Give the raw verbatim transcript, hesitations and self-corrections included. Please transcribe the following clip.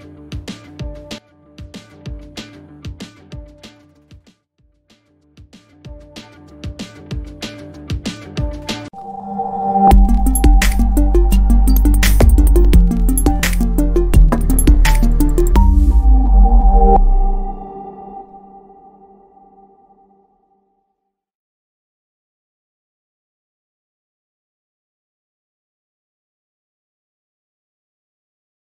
(no speech)